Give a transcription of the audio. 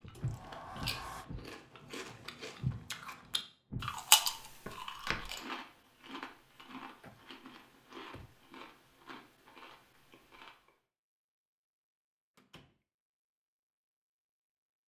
(no speech)